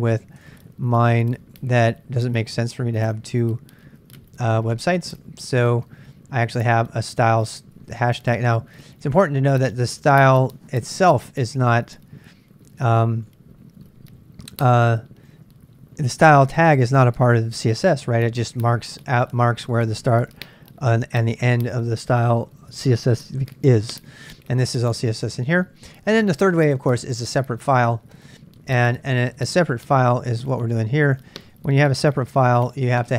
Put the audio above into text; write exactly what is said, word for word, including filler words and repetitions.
with mine that doesn't make sense for me to have two uh, websites. So I actually have a style hashtag. Now, it's important to know that the style itself is not, um, uh, the style tag is not a part of C S S, right? It just marks out marks where the start uh, and the end of the style C S S is. And this is all C S S in here. And then the third way, of course, is a separate file. And, and a, a separate file is what we're doing here. When you have a separate file, you have to